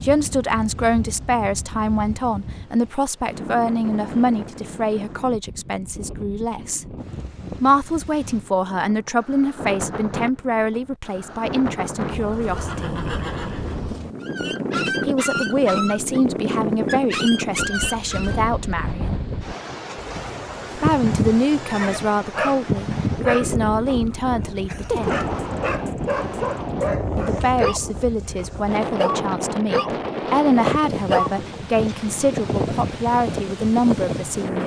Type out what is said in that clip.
She understood Anne's growing despair as time went on, and the prospect of earning enough money to defray her college expenses grew less. Martha was waiting for her, and the trouble in her face had been temporarily replaced by interest and curiosity. He was at the wheel, and they seemed to be having a very interesting session without Marion. Bowing to the newcomers rather coldly, Grace and Arlene turned to leave the tent. With the barest civilities whenever they chanced to meet, Eleanor had, however, gained considerable popularity with a number of the seniors.